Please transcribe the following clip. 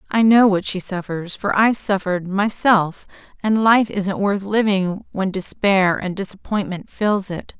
I know what she suffers, for I suffered myself, and life isn't worth living when despair and disappointment fills it.